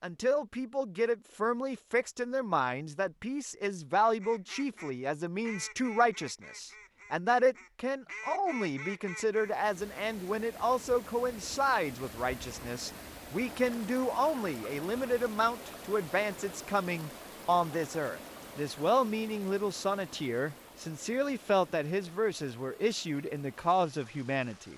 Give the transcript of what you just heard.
until people get it firmly fixed in their minds that peace is valuable chiefly as a means to righteousness, and that it can only be considered as an end when it also coincides with righteousness, we can do only a limited amount to advance its coming on this earth. This well-meaning little sonneteer sincerely felt that his verses were issued in the cause of humanity.